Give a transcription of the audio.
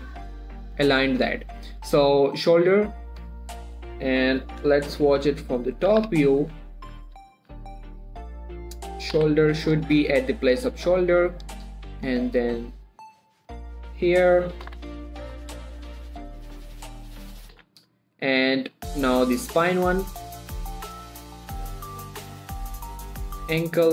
aligned that. So shoulder, and let's watch it from the top view. Shoulder should be at the place of shoulder, and then here, and now the spine one, ankle,